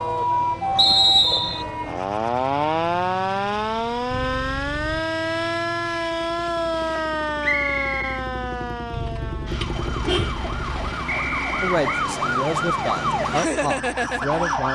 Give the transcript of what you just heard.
Alright, Red with that.